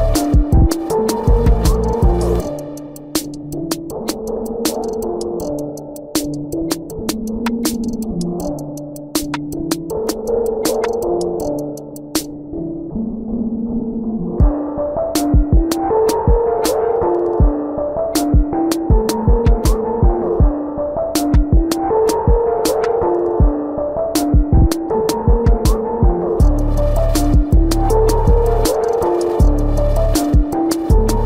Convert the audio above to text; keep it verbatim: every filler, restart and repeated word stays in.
(no speech)